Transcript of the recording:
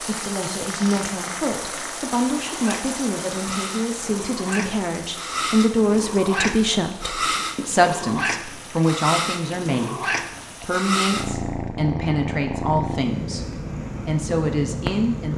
If the letter is not on foot, the bundle should not be delivered until he is seated in the carriage and the door is ready to be shut. Substance, from which all things are made, permeates and penetrates all things, and so it is in and